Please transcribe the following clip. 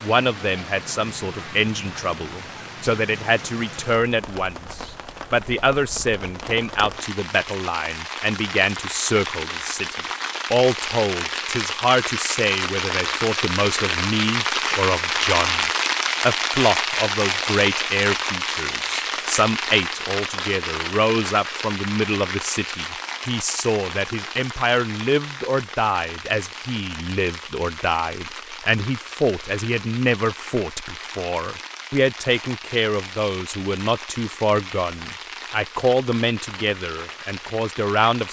One of them had some sort of engine trouble, so that it had to return at once. But the other 7 came out to the battle line and began to circle the city. All told, 'tis hard to say whether they thought the most of me or of John. A flock of those great air creatures, some 8 altogether, rose up from the middle of the city. He saw that his empire lived or died as he lived or died, and he fought as he had never fought before. We had taken care of those who were not too far gone. I called the men together and caused a round of